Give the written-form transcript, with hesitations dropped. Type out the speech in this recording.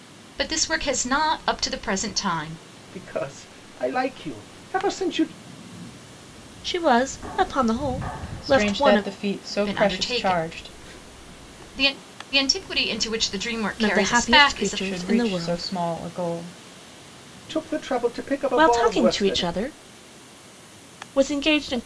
But this work has not up to the present time. Because I like you. Ever since you... She was, upon the whole, left one of the feet so precious charged. The antiquity into which the dream work carries us back is in the world. So small a goal. Took the trouble to pick up a while talking to each other, was engaged in